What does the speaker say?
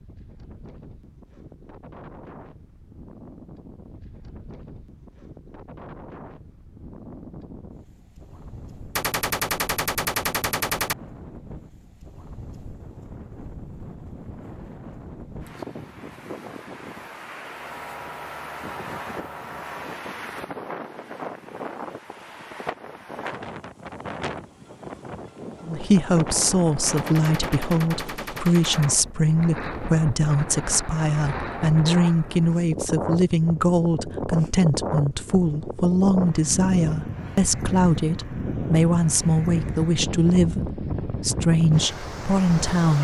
He hopes source of light behold, Grecian spring, where doubts expire, and drink in waves of living gold, contentment full for long desire. Less clouded, may once more wake the wish to live. Strange, foreign town